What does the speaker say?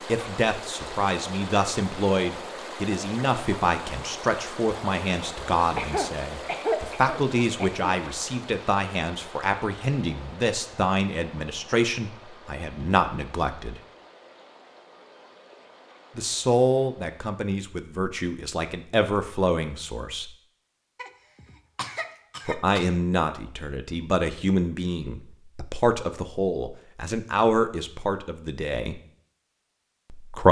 If death surprise me thus employed, it is enough if I can stretch forth my hands to God and say, the faculties which I received at thy hands for apprehending this thine administration I have not neglected. The soul that companies with virtue is like an ever-flowing source. For I am not eternity, but a human being, a part of the whole, as an hour is part of the day.